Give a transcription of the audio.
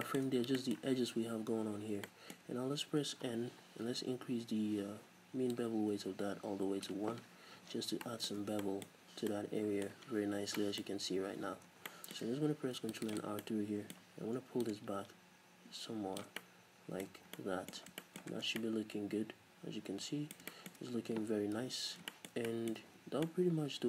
frame the edges we have going on here. And now let's press N and let's increase the mean bevel weight of that all the way to 1, just to add some bevel to that area very nicely, as you can see right now. So I'm just going to press Ctrl and R2 here. I want to pull this back some more like that. And that should be looking good. As you can see, it's looking very nice, and that'll pretty much do